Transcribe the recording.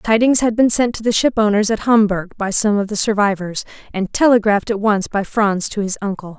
Tidings had been sent to the shipowners at Hamburg by some of the survivors, and telegraphed at once by Franz to his uncle.